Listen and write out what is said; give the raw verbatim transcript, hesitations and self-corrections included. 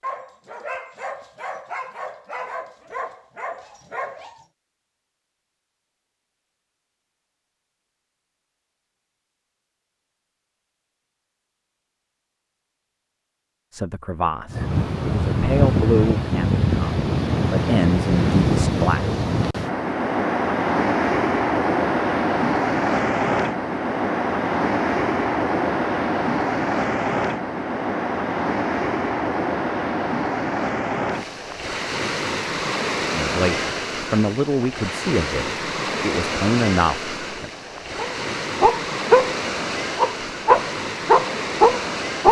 Of the crevasse. It is a pale blue at the top, but ends in the deepest black. Later, from the little we could see of it, it was plain enough.